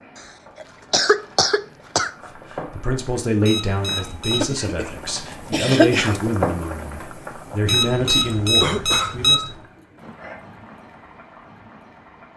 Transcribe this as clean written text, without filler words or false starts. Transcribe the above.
The principles they laid down as the basis of ethics, the elevation of women among them, their humanity in war, we must